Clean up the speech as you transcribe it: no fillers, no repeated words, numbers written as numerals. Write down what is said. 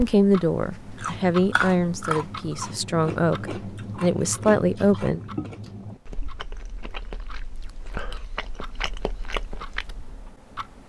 came the door, a heavy, iron-studded piece of strong oak, and it was slightly open.